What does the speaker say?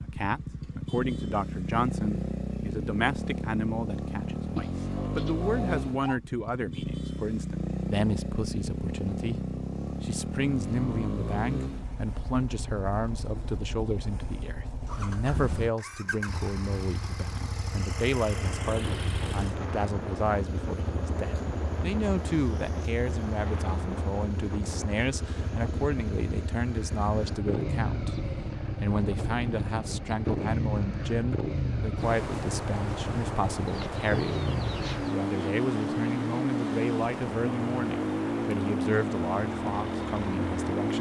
A cat, according to Dr. Johnson, is a domestic animal that catches mice. But the word has one or two other meanings. For instance, them is Pussy's opportunity. She springs nimbly on the bank and plunges her arms up to the shoulders into the earth, and never fails to bring poor Norway to bank, and the daylight has hardly time to dazzle his eyes before he is dead. They know too that hares and rabbits often fall into these snares, and accordingly they turn this knowledge to good account. And when they find a half-strangled animal in the gym, they quietly dispatch, and if possible, carry it. The other day was returning home in the grey light of early morning, when he observed a large fox coming in his direction.